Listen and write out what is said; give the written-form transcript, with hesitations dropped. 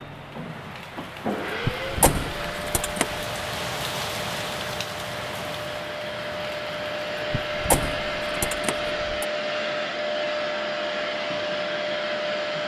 (no speech)